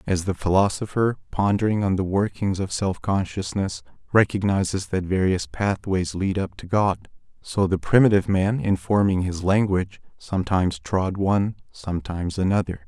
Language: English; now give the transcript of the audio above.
As the philosopher, pondering on the workings of self-consciousness, recognizes that various pathways lead up to God, so the primitive man, in forming his language, sometimes trod one, sometimes another.